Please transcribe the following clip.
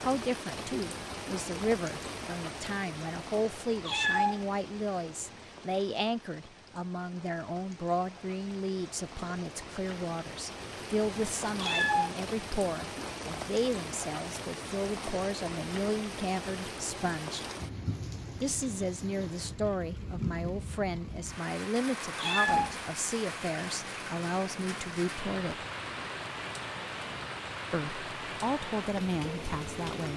How different, too, was the river from the time when a whole fleet of shining white lilies lay anchored among their own broad green leaves upon its clear waters, filled with sunlight in every pore, and they themselves could fill the pores of a million-caverned sponge. This is as near the story of my old friend as my limited knowledge of sea affairs allows me to report it. Earth, all told that a man had passed that way.